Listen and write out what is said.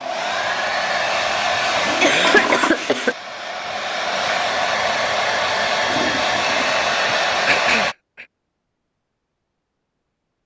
(no speech)